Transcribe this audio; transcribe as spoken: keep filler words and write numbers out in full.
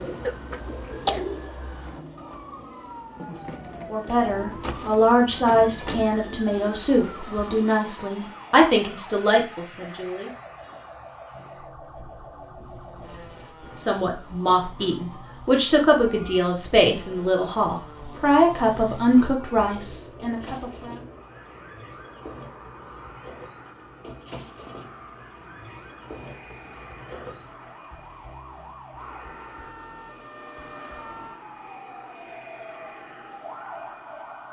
Or better, a large-sized can of tomato soup will do nicely. I think it's delightful, said Julie. Somewhat moth-eaten, which took up a good deal of space in the little hall. Fry a cup of uncooked rice in a cup of brown.